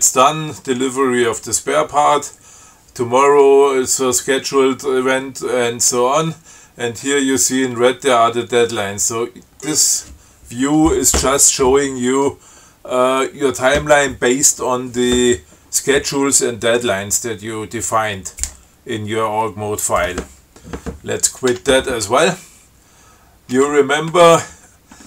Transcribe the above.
It's done, delivery of the spare part. Tomorrow is a scheduled event and so on. And here you see in red there are the deadlines. So this view is just showing you your timeline based on the schedules and deadlines that you defined in your org mode file. Let's quit that as well. You remember